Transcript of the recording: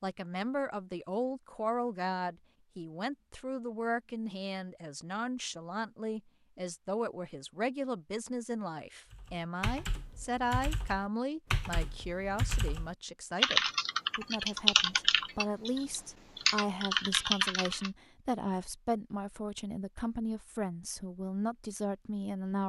Like a member of the old choral guard, he went through the work in hand as nonchalantly as though it were his regular business in life. "Am I?" said I, calmly, my curiosity much excited. "Could not have happened, but at least I have this consolation, that I have spent my fortune in the company of friends who will not desert me in an hour